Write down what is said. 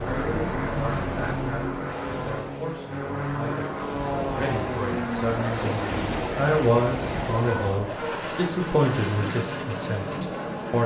I was, on the whole, disappointed with this ascent.